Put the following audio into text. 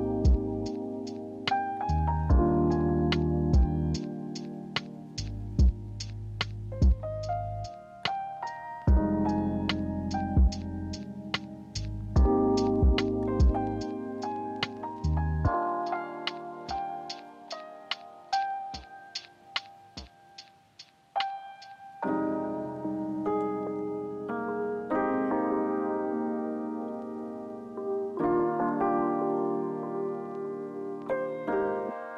(no speech)